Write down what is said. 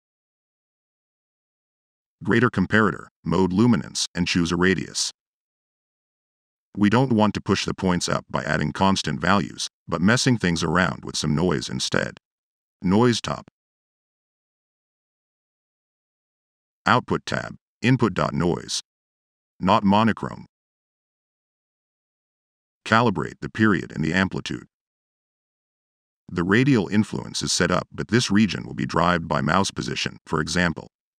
Greater comparator, mode luminance, and choose a radius. We don't want to push the points up by adding constant values, but messing things around with some noise instead. Noise top. Output tab, input.noise. Not monochrome. Calibrate the period and the amplitude. The radial influence is set up, but this region will be driven by mouse position, for example.